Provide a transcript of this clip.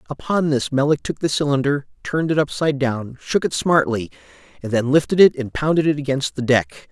Upon this, Melek took the cylinder, turned it upside down, shook it smartly, and then lifted it and pounded it against the deck.